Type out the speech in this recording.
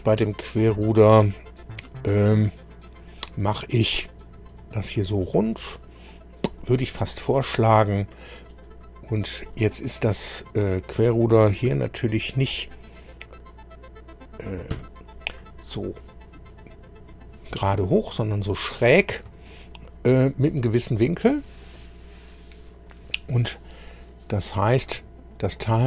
bei dem Querruder mache ich das hier so rund, würde ich fast vorschlagen. Und jetzt ist das Querruder hier natürlich nicht so gerade hoch, sondern so schräg mit einem gewissen Winkel. Und das heißt, das Teil